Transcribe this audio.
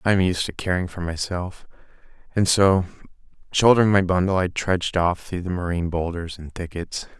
I'm used to caring for myself. And so, shouldering my bundle, I trudged off through the marine boulders and thickets.